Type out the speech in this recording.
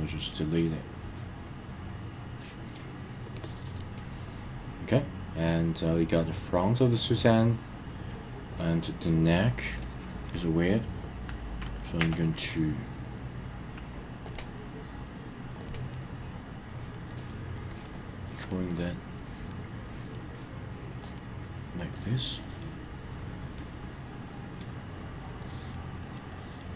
I'll just delete it. Okay, and we got the front of the Suzanne, and the neck is weird, so I'm going to drawing that like this.